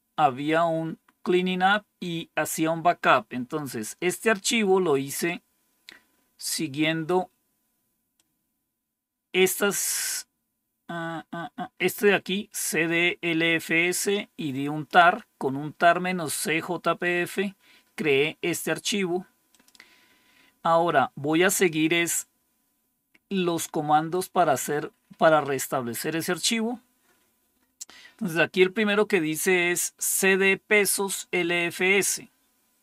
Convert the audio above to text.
había un cleaning up y hacía un backup. Entonces este archivo lo hice siguiendo estas este de aquí, cdlfs, y di un tar, con un tar -cjpf creé este archivo. Ahora voy a seguir los comandos para restablecer ese archivo. Entonces aquí el primero que dice es cd pesos lfs.